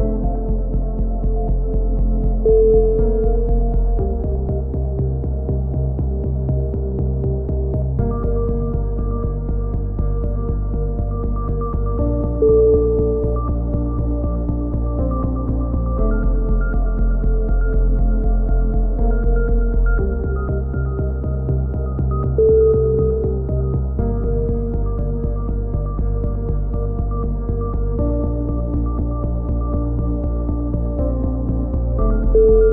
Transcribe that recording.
(no speech)